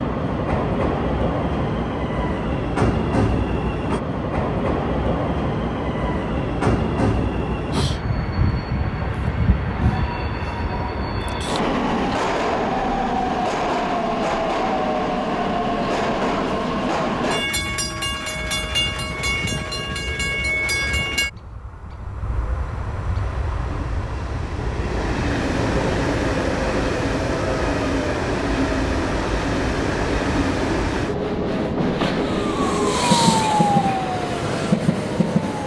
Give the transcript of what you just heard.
(no speech)